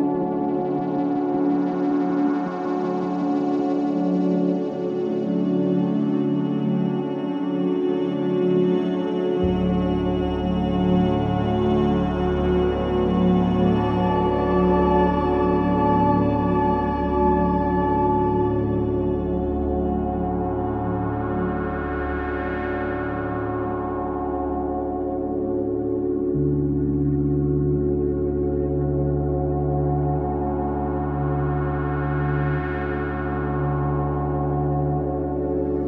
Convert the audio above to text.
(no speech)